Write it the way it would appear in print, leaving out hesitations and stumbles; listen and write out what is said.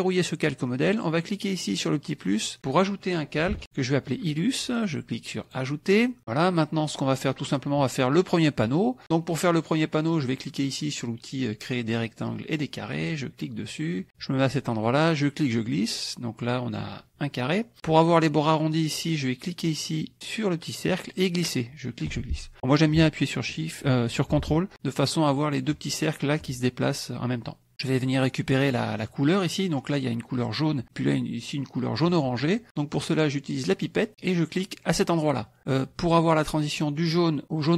verrouiller ce calque au modèle, on va cliquer ici sur le petit plus pour ajouter un calque que je vais appeler Illus. Je clique sur ajouter. Voilà, maintenant ce qu'on va faire tout simplement, on va faire le premier panneau. Donc pour faire le premier panneau, je vais cliquer ici sur l'outil créer des rectangles et des carrés. Je clique dessus, je me mets à cet endroit-là, je clique, je glisse. Donc là on a un carré. Pour avoir les bords arrondis ici, je vais cliquer ici sur le petit cercle et glisser. Je clique, je glisse. Alors moi j'aime bien appuyer sur sur CTRL de façon à avoir les deux petits cercles là qui se déplacent en même temps. Je vais venir récupérer la couleur ici, donc là il y a une couleur jaune, puis là ici une couleur jaune orangé. Donc pour cela j'utilise la pipette et je clique à cet endroit-là. Pour avoir la transition du jaune au jaune